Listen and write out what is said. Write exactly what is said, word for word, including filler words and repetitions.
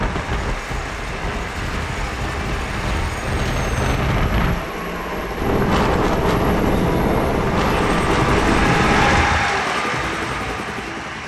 (no speech)